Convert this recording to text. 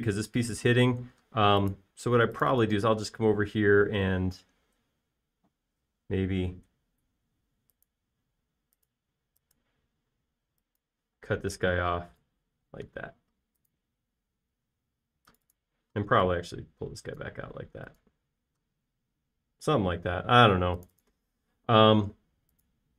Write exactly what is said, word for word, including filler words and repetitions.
because this piece is hitting. Um, so what I probably do is I'll just come over here and maybe cut this guy off like that. And probably actually pull this guy back out like that. Something like that. I don't know. Um,